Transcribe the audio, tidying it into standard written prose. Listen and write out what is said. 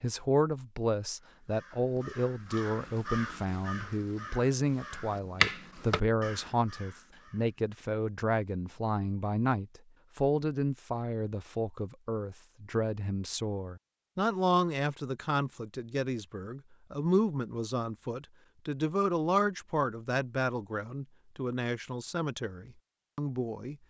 his hoard of bliss that old ill-doer open found, who, blazing at twilight, the barrows haunteth, naked foe dragon flying by night. Folded in fire the folk of earth dread him sore. Not long after the conflict at Gettysburg, a movement was on foot to devote a large part of that battleground to a national cemetery. A young boy,